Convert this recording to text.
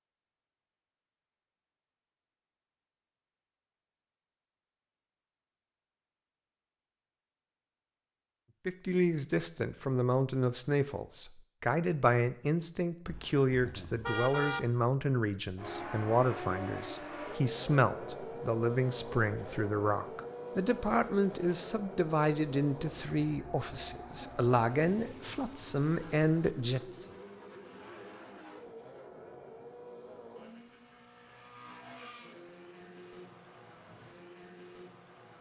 50 leagues distant from the mountain of Snæfellsnes, guided by an instinct peculiar to the dwellers in mountain regions and water-finders, he smelt the living spring through the rock. The department is subdivided into 3 offices: Lagan, Flotsam, and Jetsam.